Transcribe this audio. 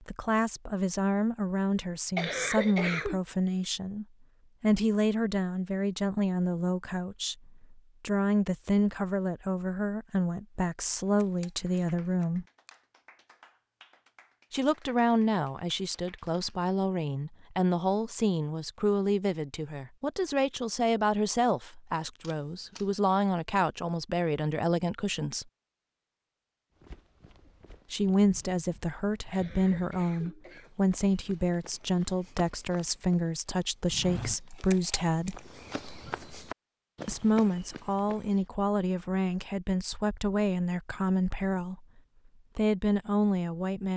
The clasp of his arm around her seemed suddenly a profanation, and he laid her down very gently on the low couch, drawing the thin coverlet over her, and went back slowly to the other room. She looked around now as she stood close by Lorraine, and the whole scene was cruelly vivid to her. "What does Rachel say about herself?" asked Rose, who was lying on a couch almost buried under elegant cushions. She winced as if the hurt had been her own when St. Hubert's gentle, dexterous fingers touched the Sheik's bruised head. At this moment, all inequality of rank had been swept away in their common peril. They had been only a white man